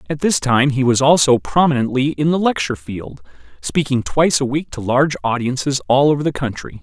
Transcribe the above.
At this time, he was also prominently in the lecture field, speaking twice a week to large audiences all over the country.